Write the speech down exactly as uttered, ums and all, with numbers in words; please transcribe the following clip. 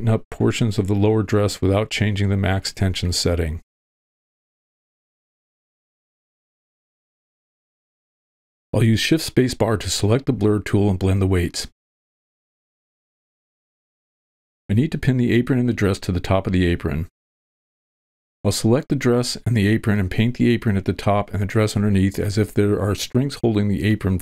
up portions of the lower dress without changing the max tension setting. I'll use Shift Spacebar to select the blur tool and blend the weights. I need to pin the apron and the dress to the top of the apron. I'll select the dress and the apron and paint the apron at the top and the dress underneath as if there are strings holding the apron